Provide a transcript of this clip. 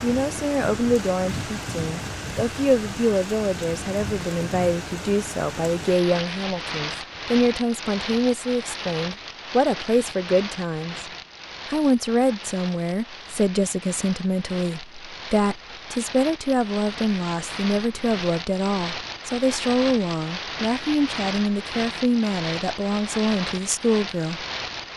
No sooner opened the door and peeked in, though few of the Beulah villagers had ever been invited to do so by the gay young Hamiltons, than your tongue spontaneously exclaimed, "What a place for good times!" "I once read somewhere," said Jessica sentimentally, "that 'tis better to have loved and lost than never to have loved at all." So they strolled along, laughing and chatting in the carefree manner that belongs alone to the schoolgirl.